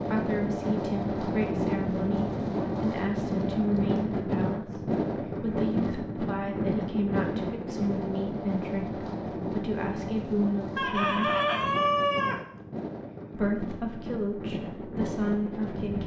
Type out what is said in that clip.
Arthur received him with great ceremony, and asked him to remain in the palace. But the youth replied that he came not to consume meat and drink, but to ask a boon of the King. Birth of Kilhuch, the son of King